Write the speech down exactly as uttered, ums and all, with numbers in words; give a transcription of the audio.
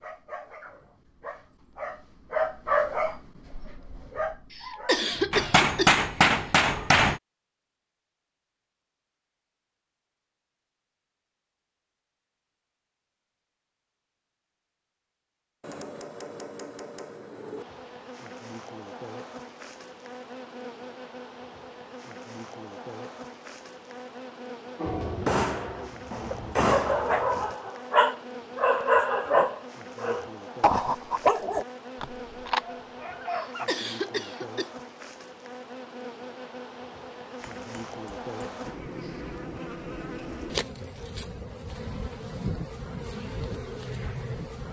(no speech)